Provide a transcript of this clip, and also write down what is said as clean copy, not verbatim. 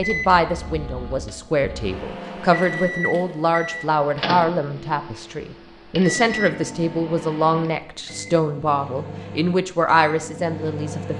Lighted by this window was a square table, covered with an old large flowered Haarlem tapestry. In the center of this table was a long-necked stone bottle, in which were irises and lilies of the